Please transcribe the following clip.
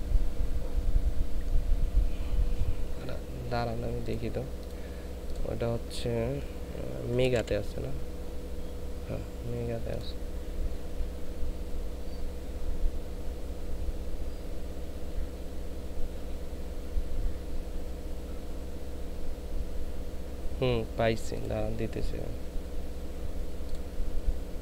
দাঁড়ান আমি দেখি তো, ওটা হচ্ছে মেগাতে আছে না? হ্যাঁ মেগাতে আছে। পাইছি, দাঁড়ান দিতেছি।